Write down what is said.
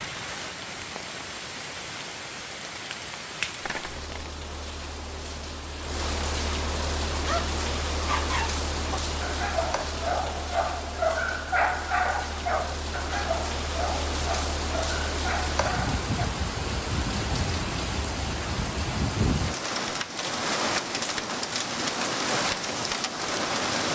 (no speech)